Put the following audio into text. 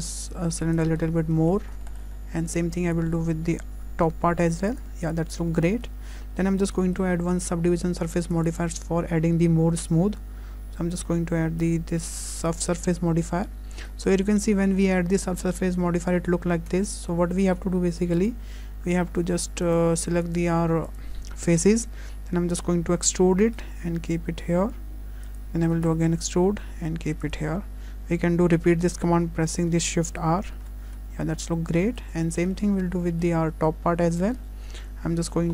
cylinder a little bit more, and same thing I will do with the top part as well. Yeah, that's look great. Then I'm just going to add one subdivision surface modifiers for adding the more smooth. So I'm just going to add this subsurface modifier. So here you can see when we add the subsurface modifier, it look like this. So what we have to do, basically we have to just select our faces, then I'm just going to extrude it and keep it here, then I will do again extrude and keep it here. We can do repeat this command pressing this Shift R. Yeah, that's look great. And same thing we'll do with our top part as well. I'm just going